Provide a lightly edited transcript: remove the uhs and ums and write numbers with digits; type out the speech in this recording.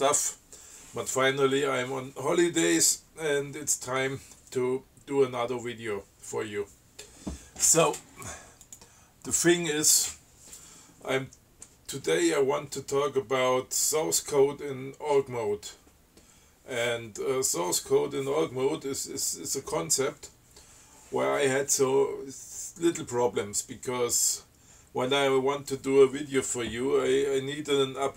stuff. But finally I'm on holidays and it's time to do another video for you. So the thing is, today I want to talk about source code in org mode. And source code in org mode is a concept where I had so little problems, because when I want to do a video for you, I need an